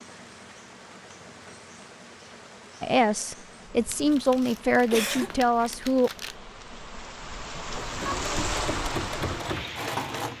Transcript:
S. It seems only fair that you tell us who...